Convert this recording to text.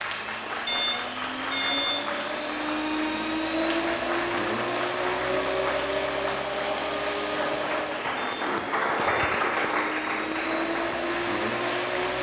(no speech)